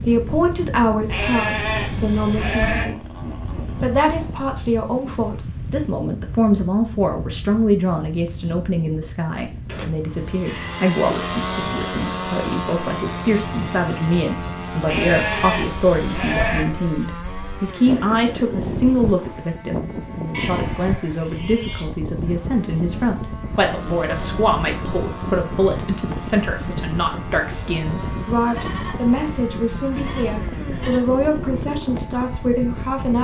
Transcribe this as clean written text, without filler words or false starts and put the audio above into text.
The appointed hour is past, said Norman Cassidy. But that is partly your own fault. At this moment, the forms of all four were strongly drawn against an opening in the sky, and they disappeared. Hagwall was conspicuous in this party, both by his fierce and savage mien, and by the air of haughty authority he maintained. His keen eye took a single look at the victim, and shot its glances over the difficulties of the ascent in his front. By the Lord, a squaw might put a bullet into the center of such a knot of dark skins. Right. The message will soon be here, for the royal procession starts within half an hour.